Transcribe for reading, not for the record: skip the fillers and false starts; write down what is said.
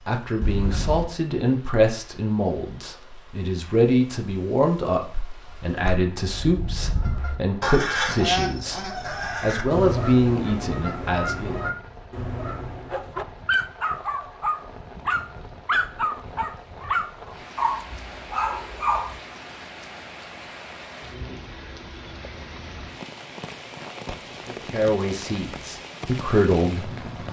After being salted and pressed in molds, it is ready to be warmed up and added to soups and cooked dishes, as well as being eaten as is. Caraway seeds, curdled